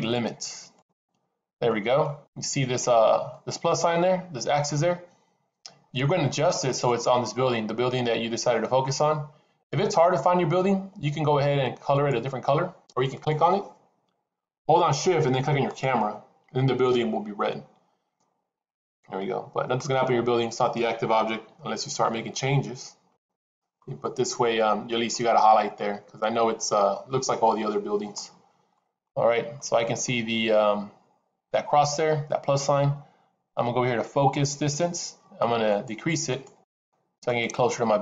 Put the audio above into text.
limits. There we go. You see this this plus sign there, this axis there? You're going to adjust it so it's on this building, the building that you decided to focus on. If it's hard to find your building, you can go ahead and color it a different color, or you can click on it, hold on shift, and then click on your camera, and then the building will be red. There we go. But nothing's going to happen in your building. It's not the active object unless you start making changes. But this way, at least you got a highlight there, because I know it's looks like all the other buildings. All right, so I can see the that cross there, that plus sign. I'm gonna go here to focus distance. I'm gonna decrease it so I can get closer to my